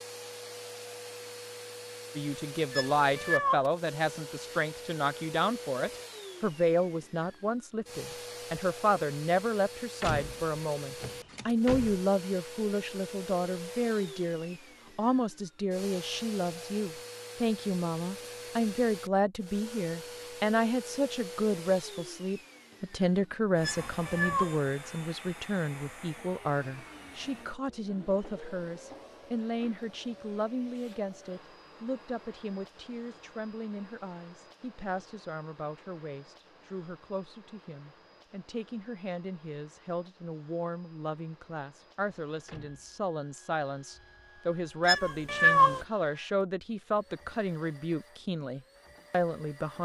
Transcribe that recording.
For you to give the lie to a fellow that hasn't the strength to knock you down for it. Her veil was not once lifted, and her father never left her side for a moment. I know you love your foolish little daughter very dearly, almost as dearly as she loves you. Thank you, Mama. I'm very glad to be here, and I had such a good, restful sleep. A tender caress accompanied the words and was returned with equal ardor. She caught it in both of hers, and laying her cheek lovingly against it, looked up at him with tears trembling in her eyes. He passed his arm about her waist, drew her closer to him, and taking her hand in his, held it in a warm, loving clasp. Arthur listened in sullen silence, though his rapidly changing color showed that he felt the cutting rebuke keenly. Silently behind